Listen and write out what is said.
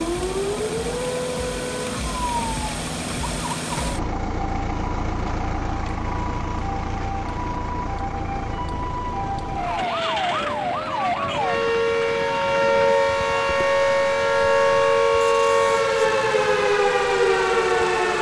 (no speech)